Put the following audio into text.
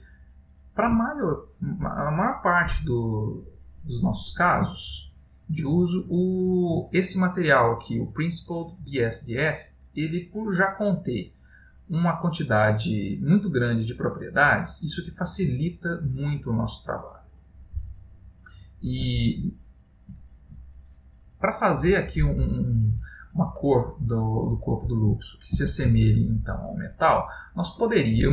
Para a maior parte dos nossos casos de uso, esse material aqui, o Principled BSDF, ele, por já conter uma quantidade muito grande de propriedades, isso que facilita muito o nosso trabalho. E para fazer aqui uma cor do corpo do luxo que se assemelhe então ao metal, nós poderíamos